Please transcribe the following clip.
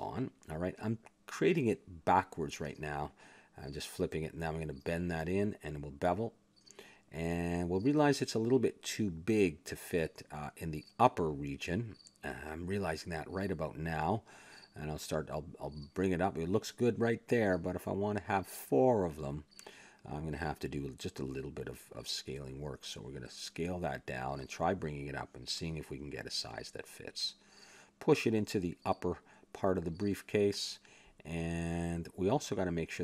on. All right, I'm creating it backwards right now. I'm just flipping it. Now I'm going to bend that in and we'll bevel. And we'll realize it's a little bit too big to fit in the upper region. I'm realizing that right about now. And I'll bring it up. It looks good right there, but if I want to have 4 of them, I'm going to have to do just a little bit of scaling work. So we're going to scale that down and try bringing it up and seeing if we can get a size that fits. Push it into the upper part of the briefcase. And we also got to make sure